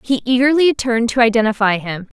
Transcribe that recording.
He eagerly turned to identify him.